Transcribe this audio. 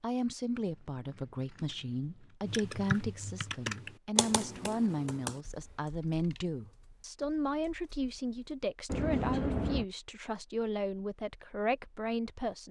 I am simply a part of a great machine, a gigantic system, and I must run my mills as other men do. Based on my introducing you to Dexter, and I refuse to trust you alone with that correct-brained person.